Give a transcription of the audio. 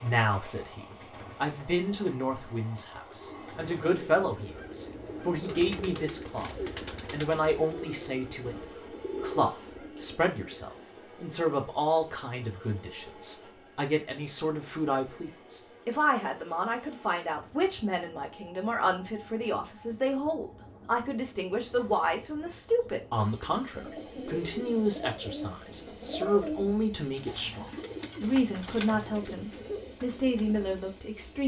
"Now," said he, "I've been to the North Wind's house, and a good fellow he is, for he gave me this cloth, and when I only say to it, 'Cloth, spread yourself, and serve up all kind of good dishes,' I get any sort of food I please." "If I had them on, I could find out which men in my kingdom are unfit for the offices they hold. I could distinguish the wise from the stupid." "On the contrary, continuous exercise served only to make it strong." Reason could not help him. Miss Daisy Miller looked extremely